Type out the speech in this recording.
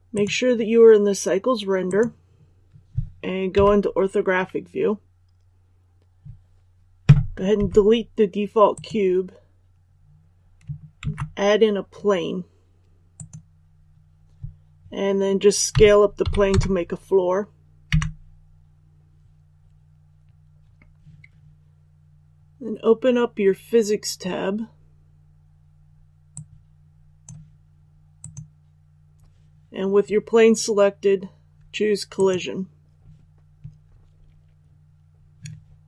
Make sure that you are in the Cycles render and go into orthographic view. Go ahead and delete the default cube. Add in a plane. And then just scale up the plane to make a floor. And open up your Physics tab. And with your plane selected, choose Collision.